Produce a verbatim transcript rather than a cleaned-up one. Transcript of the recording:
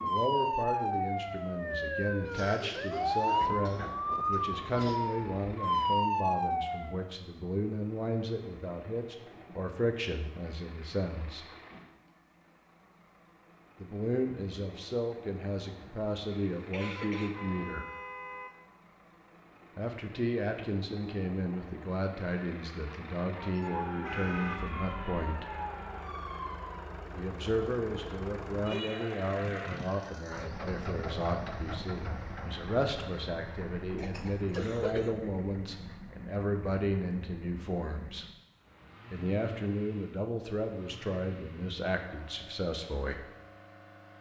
The lower part of the instrument is again attached to the silk thread, which is cunningly run on combed bobbins from which the balloon unwinds it without hitch or friction as it ascends. The balloon is of silk and has a capacity of one cubic meter. After tea, Atkinson came in with the glad tidings that the dog team were returning from Hut Point. The observer was to look round every hour or oftener if there was aught to be seen. It was a restless activity, admitting no idle moments and ever budding into new forms. In the afternoon, the double thread was tried, and this acted successfully.